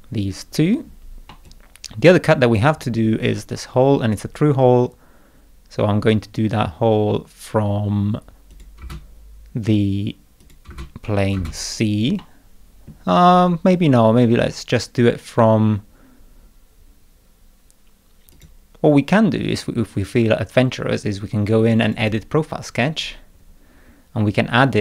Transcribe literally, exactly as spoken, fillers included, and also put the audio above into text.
these two. The other cut that we have to do is this hole, and it's a through hole. So I'm going to do that hole from the plane C. Um, maybe no, maybe let's just do it from... What we can do is, if we feel adventurous, is we can go in and edit profile sketch, and we can add